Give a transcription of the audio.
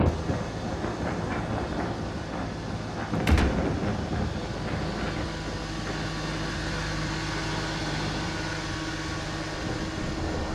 (no speech)